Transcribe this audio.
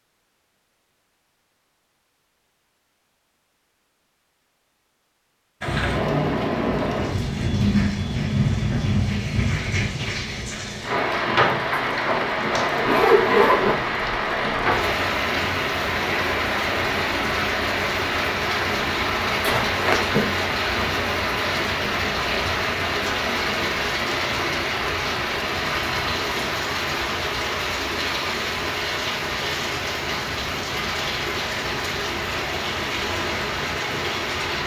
(no speech)